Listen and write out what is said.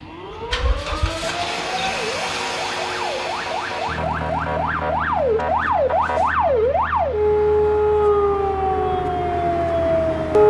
(no speech)